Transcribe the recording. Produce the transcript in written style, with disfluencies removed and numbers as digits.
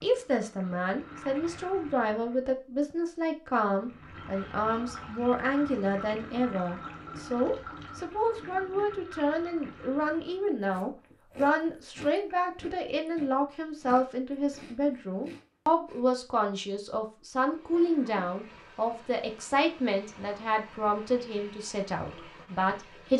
If that's the man, send a store driver with a business-like calm and arms more angular than ever. So, suppose one were to turn and run even now, run straight back to the inn and lock himself into his bedroom. Bob was conscious of some cooling down of the excitement that had prompted him to set out, but he